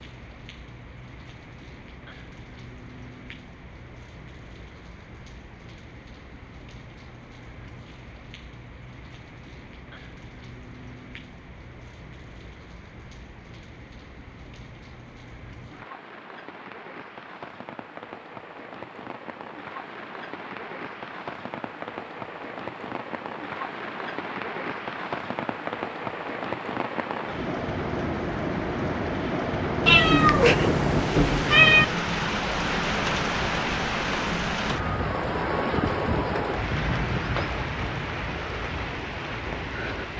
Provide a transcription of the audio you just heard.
(no speech)